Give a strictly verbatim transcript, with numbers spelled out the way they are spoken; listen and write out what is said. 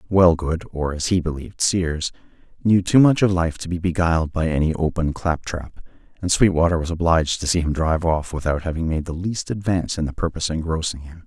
Wellgood, or as he believed, Sears, knew too much of life to be beguiled by any open claptrap, and Sweetwater was obliged to see him drive off without having made the least advance in the purpose engrossing him.